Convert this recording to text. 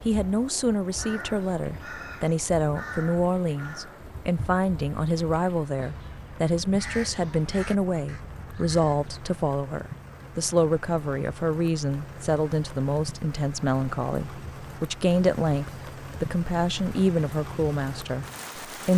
He had no sooner received her letter than he set out for New Orleans, and finding on his arrival there that his mistress had been taken away, resolved to follow her. The slow recovery of her reason settled into the most intense melancholy, which gained at length the compassion even of her cruel master. In